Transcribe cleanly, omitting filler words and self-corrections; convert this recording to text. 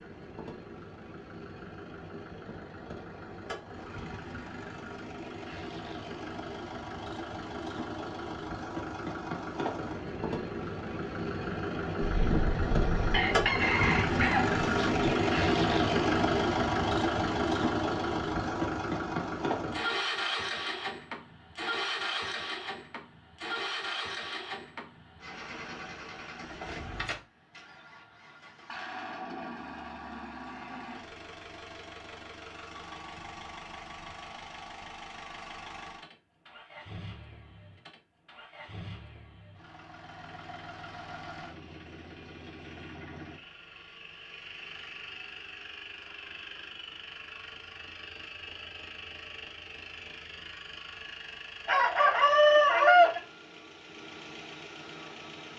(no speech)